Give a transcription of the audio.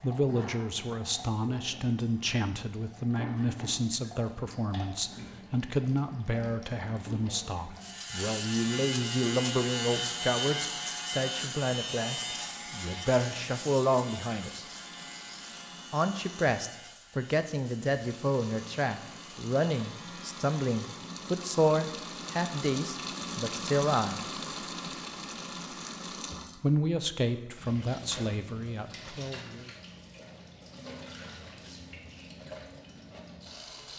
The villagers were astonished and enchanted with the magnificence of their performance, and could not bear to have them stop. "Well, you lazy, lumbering old cowards," said Chapdelaine at last, "you'd better shuffle along behind us." On she pressed, forgetting the deadly foe in her track, running, stumbling, footsore, half-dazed, but still on. When we escaped from that slavery at 12 years,